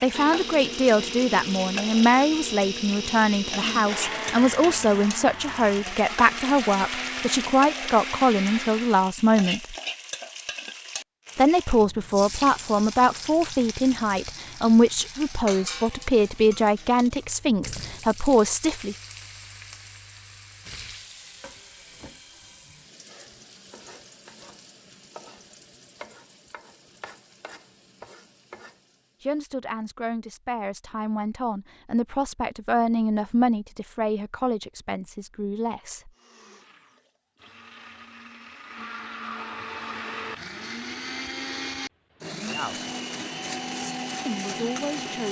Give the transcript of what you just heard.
They found a great deal to do that morning, and Mary was late in returning to the house, and was also in such a hurry to get back to her work that she quite forgot Colin until the last moment. Then they paused before a platform about 4 feet in height, on which reposed what appeared to be a gigantic sphinx, her paws stiffly She understood Anne's growing despair as time went on, and the prospect of earning enough money to defray her college expenses grew less. It was always chosen